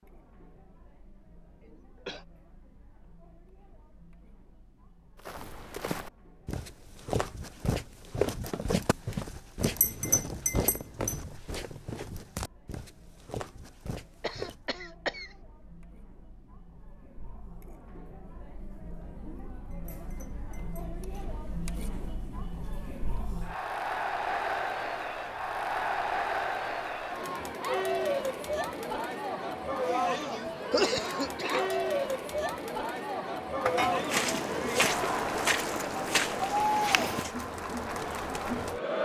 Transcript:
(no speech)